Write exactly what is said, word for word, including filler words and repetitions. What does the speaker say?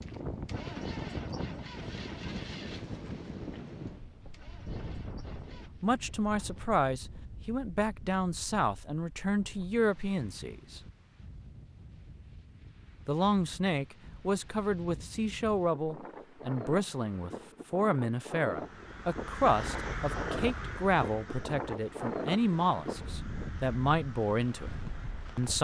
Much to my surprise, he went back down south and returned to European seas. The long snake was covered with seashell rubble and bristling with foraminifera. A crust of caked gravel protected it from any mollusks that might bore into it. And